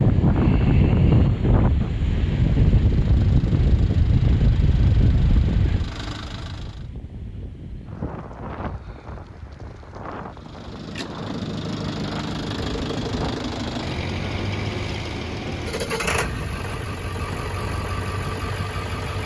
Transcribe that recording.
(no speech)